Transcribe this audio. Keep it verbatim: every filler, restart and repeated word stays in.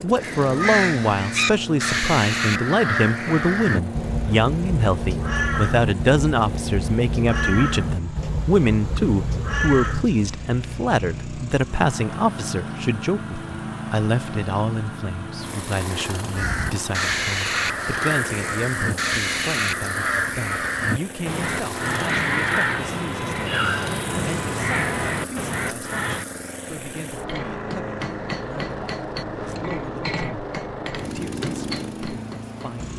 What for a long while especially surprised and delighted him were the women, young and healthy, without a dozen officers making up to each of them. Women, too, who were pleased and flattered that a passing officer should joke with them. I left it all in flames, replied Monsieur in a decided tone, but glancing at the Emperor, he was frightened by what he found. And you came yourself and asked me to effect this news as well. And besides, please ask me, so he began to pull the cover. Slowly the tears and fine.